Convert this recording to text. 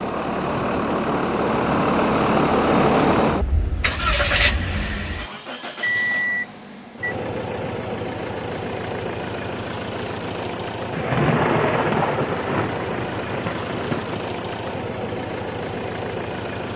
(no speech)